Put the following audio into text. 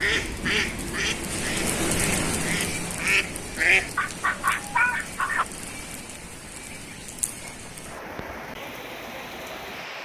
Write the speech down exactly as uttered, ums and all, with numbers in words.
(no speech)